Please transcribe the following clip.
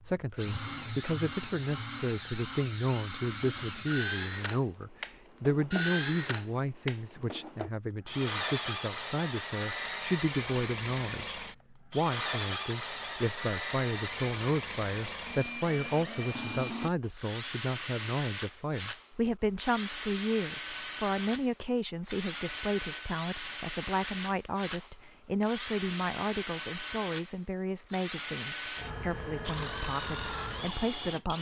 Secondly, because if it were necessary for the thing known to exist materially in the knower, there would be no reason why things which have a material existence outside the soul should be devoid of knowledge. Why, for instance, if by fire the soul knows fire, that fire also which is outside the soul should not have knowledge of fire? We have been chums for years, for on many occasions he has displayed his talent as a black and white artist in illustrating my articles and stories in various magazines, carefully from his pocket, and placed it upon